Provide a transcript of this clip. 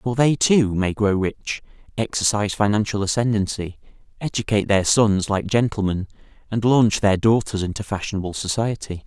Well, they too may grow rich, exercise financial ascendancy, educate their sons like gentlemen, and launch their daughters into fashionable society.